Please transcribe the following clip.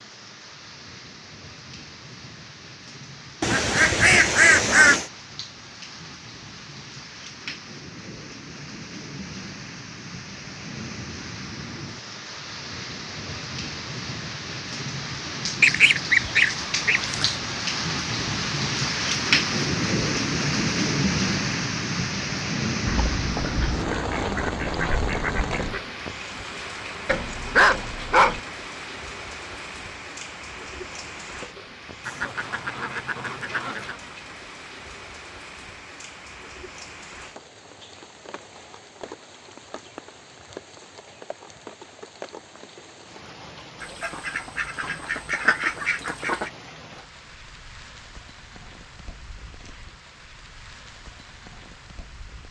(no speech)